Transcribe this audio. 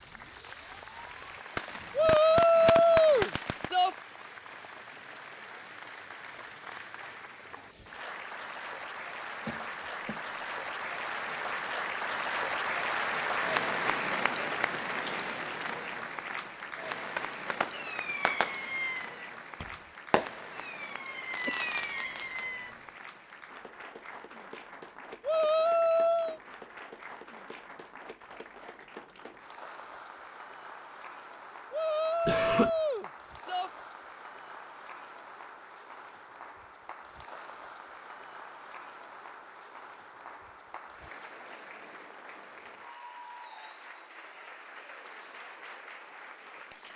Woo! So woo! So